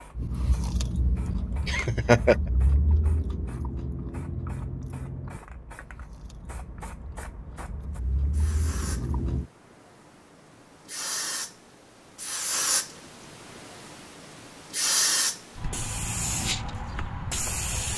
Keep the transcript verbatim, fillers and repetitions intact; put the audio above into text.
(no speech)